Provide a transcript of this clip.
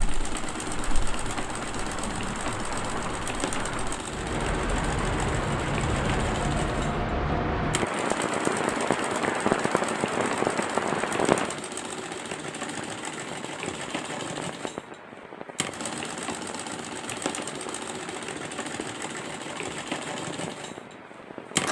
(no speech)